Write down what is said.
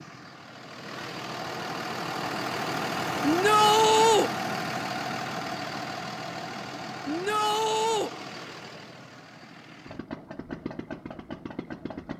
No! No!